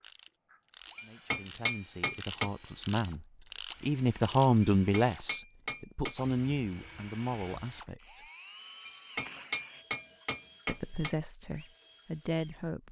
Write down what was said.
Nature's inclemency is a heartless man. Even if the harm done be less, it puts on a new and a moral aspect. The possessed her, a dead hope